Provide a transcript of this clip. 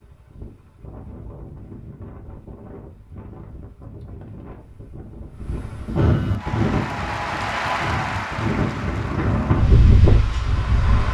(no speech)